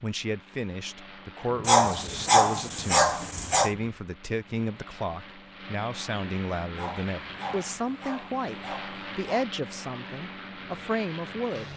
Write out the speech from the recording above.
When she had finished, the courtroom was as still as a tomb, saving for the ticking of the clock, now sounding louder than ever. It was something white, the edge of something, a frame of wood.